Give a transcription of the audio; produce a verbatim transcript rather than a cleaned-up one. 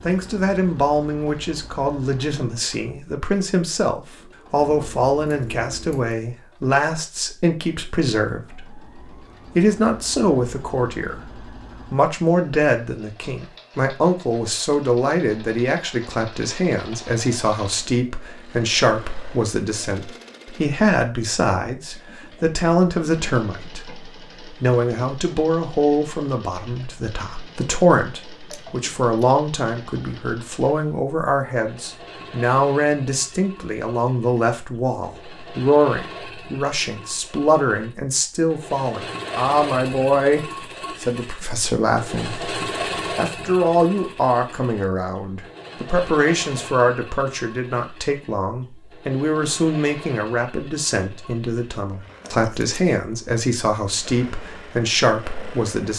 thanks to that embalming which is called legitimacy, the prince himself, although fallen and cast away, lasts and keeps preserved. It is not so with the courtier, much more dead than the king. My uncle was so delighted that he actually clapped his hands as he saw how steep and sharp was the descent. He had, besides, the talent of the termite, knowing how to bore a hole from the bottom to the top. The torrent, which for a long time could be heard flowing over our heads, now ran distinctly along the left wall, roaring, rushing, spluttering, and still falling. "Ah, my boy," said the professor, laughing, "after all, you are coming around." The preparations for our departure did not take long, and we were soon making a rapid descent into the tunnel. Clapped his hands as he saw how steep and sharp was the descent.